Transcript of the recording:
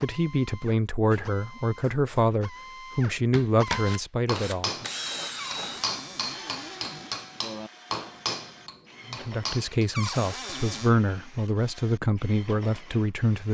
Could he be to blame toward her, or could her father, whom she knew loved her in spite of it all, conduct his case himself? This was Werner, while the rest of the company were left to return to the